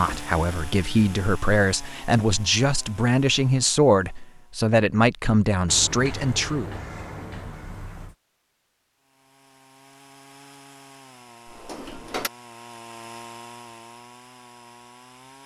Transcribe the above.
not, however, give heed to her prayers, and was just brandishing his sword so that it might come down straight and true.